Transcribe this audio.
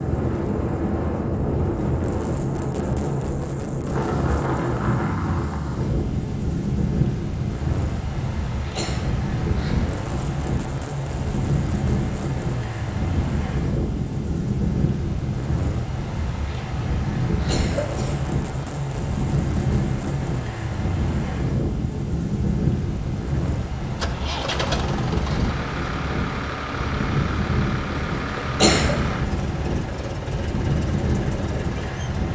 (no speech)